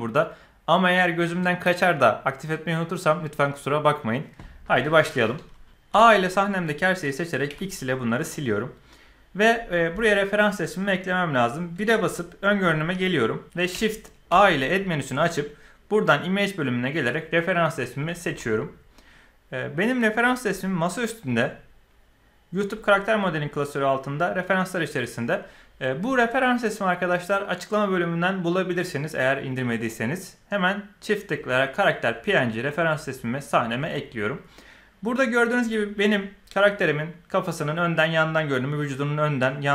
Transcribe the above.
burada. Ama eğer gözümden kaçar da aktif etmeyi unutursam lütfen kusura bakmayın. Haydi başlayalım. A ile sahnemdeki her şeyi seçerek X ile bunları siliyorum. Ve buraya referans resmimi eklemem lazım. 1'e basıp ön görünüme geliyorum. Ve Shift A ile Add menüsünü açıp buradan Image bölümüne gelerek referans resmimi seçiyorum. Benim referans resmim masa üstünde. YouTube karakter modeling klasörü altında referanslar içerisinde. Bu referans resmi arkadaşlar açıklama bölümünden bulabilirsiniz eğer indirmediyseniz. Hemen çift tıklayarak karakter PNG referans resmimi sahneme ekliyorum. Burada gördüğünüz gibi benim karakterimin kafasının önden yandan görünümü, vücudunun önden